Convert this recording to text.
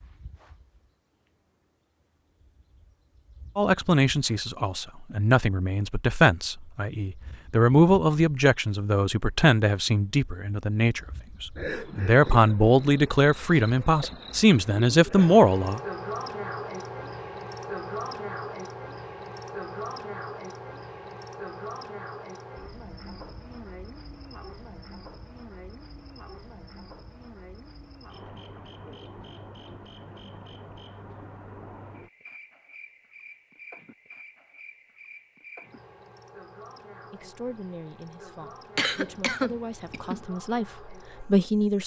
All explanation ceases also, and nothing remains but defense, i.e., the removal of the objections of those who pretend to have seen deeper into the nature of things, and thereupon boldly declare freedom impossible. It seems then as if the moral law extraordinary in his fall, which must otherwise have cost him his life, but he neither